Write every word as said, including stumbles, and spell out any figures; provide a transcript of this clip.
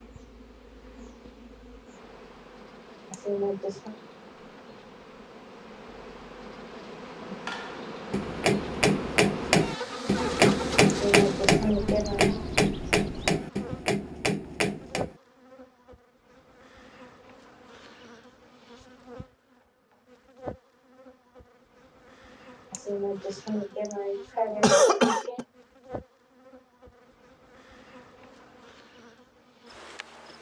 So like this one. So like this one again. So like this one again. I try to